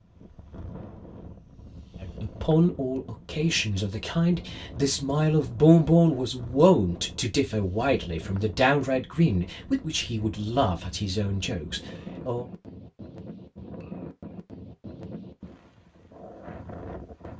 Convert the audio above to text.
Upon all occasions of the kind, the smile of Bon-Bon was wont to differ widely from the downright grin with which he would laugh at his own jokes, or